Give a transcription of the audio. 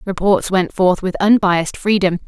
Reports went forth with unbiased freedom,